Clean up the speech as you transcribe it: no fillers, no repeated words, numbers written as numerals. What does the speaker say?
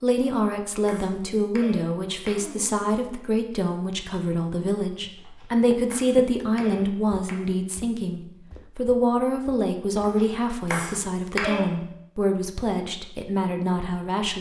Lady Aurex led them to a window which faced the side of the great dome which covered all the village, and they could see that the island was indeed sinking, for the water of the lake was already halfway up the side of the dome. Word was pledged, it mattered not how rashly